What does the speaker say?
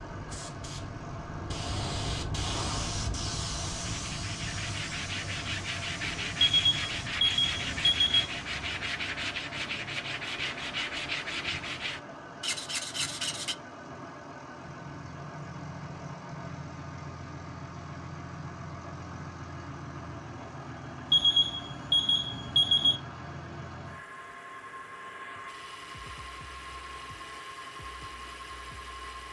(no speech)